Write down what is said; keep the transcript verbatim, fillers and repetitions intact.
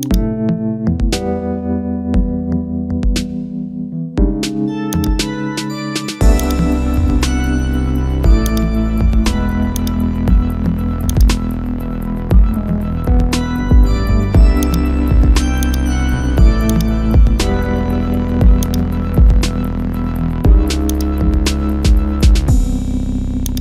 (no speech)